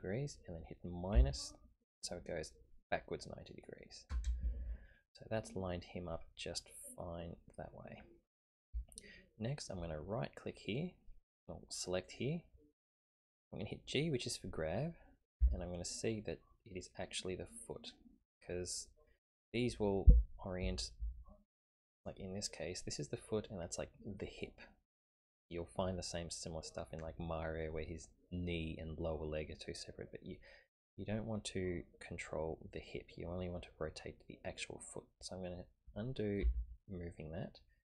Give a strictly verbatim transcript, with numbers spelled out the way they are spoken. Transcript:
degrees, and then hit minus, so it goes backwards ninety degrees. So that's lined him up just fine that way. Next, I'm going to right click here, or select here. I'm going to hit G, which is for grab, and I'm going to see that it is actually the foot, because these will orient, like in this case, this is the foot and that's like the hip. You'll find the same similar stuff in like Mario where his knee and lower leg are two separate, but you you don't want to control the hip, you only want to rotate the actual foot. So I'm going to undo moving that,